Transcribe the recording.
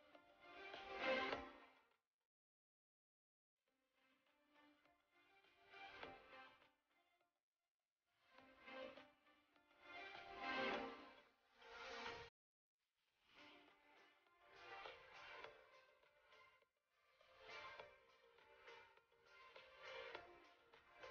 (no speech)